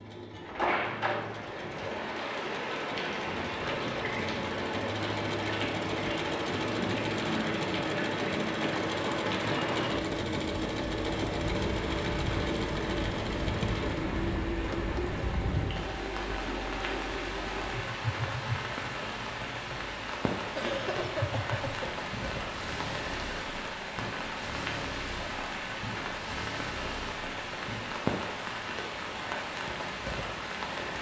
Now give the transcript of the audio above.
(no speech)